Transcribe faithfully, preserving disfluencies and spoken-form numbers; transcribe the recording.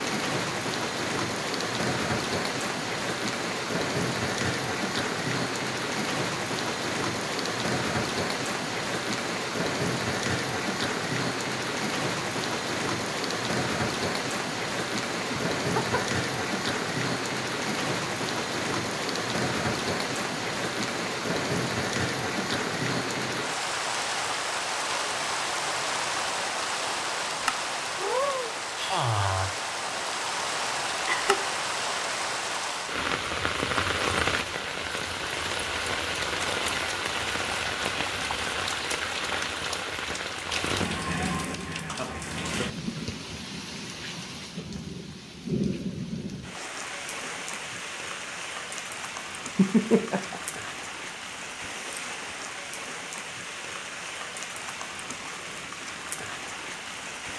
(no speech)